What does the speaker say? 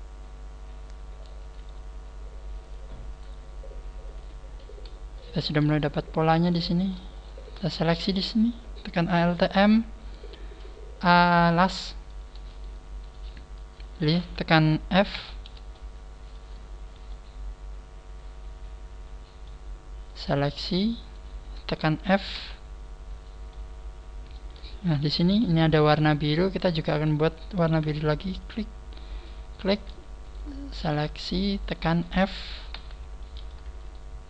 Kita sudah mulai dapat polanya di sini. Kita seleksi di sini, tekan ALTM, alas, pilih, tekan F. Seleksi, tekan F. Nah, di sini ini ada warna biru, kita juga akan buat warna biru lagi. Klik, seleksi, tekan F.